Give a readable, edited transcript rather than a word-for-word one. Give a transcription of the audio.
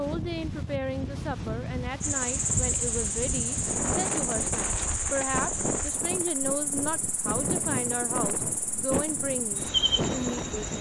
whole day in preparing the supper, and at night, when it was ready, said to herself, "Perhaps the stranger knows not how to find our house. Go and bring me to meet with